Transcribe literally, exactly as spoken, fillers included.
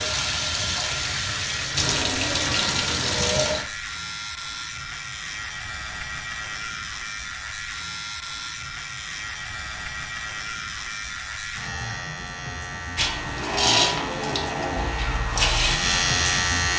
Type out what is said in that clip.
(no speech)